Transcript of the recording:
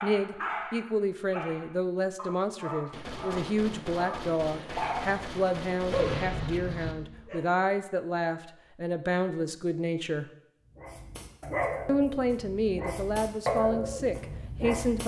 Nig, equally friendly, though less demonstrative, was a huge black dog, half bloodhound and half deerhound, with eyes that laughed and a boundless good nature. Soon plain to me that the lad was falling sick, hastened